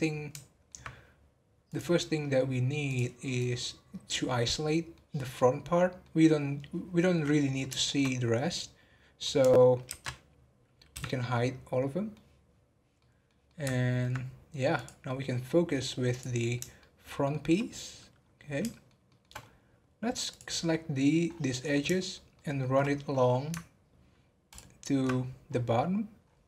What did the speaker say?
first thing that we need is to isolate the front part. We don't really need to see the rest, so we can hide all of them. And yeah, now we can focus with the front piece. Okay, let's select these edges and run it along to the bottom.